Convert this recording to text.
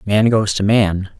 Man goes to man.